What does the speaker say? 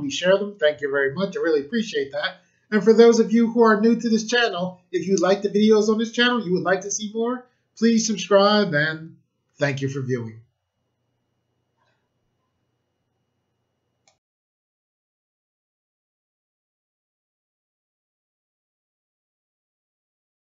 Please share them. Thank you very much. I really appreciate that. And for those of you who are new to this channel, if you like the videos on this channel, you would like to see more, please subscribe, and thank you for viewing.